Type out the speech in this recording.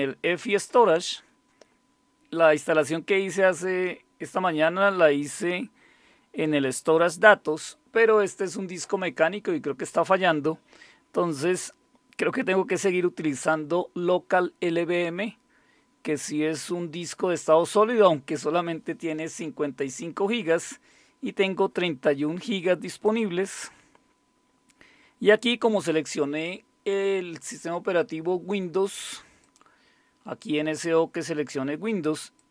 El EFI Storage, la instalación que hice esta mañana la hice en el Storage Datos, pero este es un disco mecánico y creo que está fallando. Entonces creo que tengo que seguir utilizando Local LVM, que sí es un disco de estado sólido, aunque solamente tiene 55 GB y tengo 31 GB disponibles. Y aquí, como seleccioné el sistema operativo Windows, aquí en SO que seleccione Windows